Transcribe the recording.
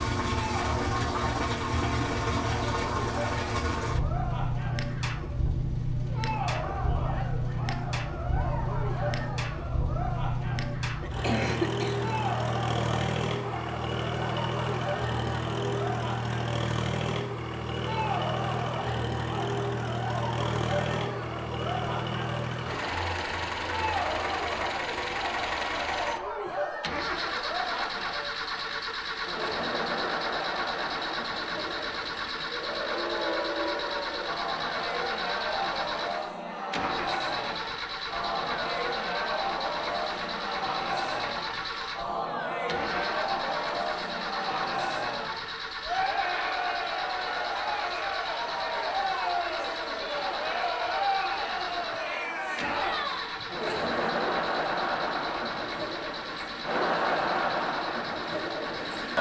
(no speech)